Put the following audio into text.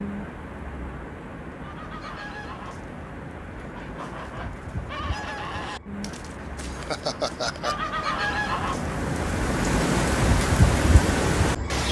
(no speech)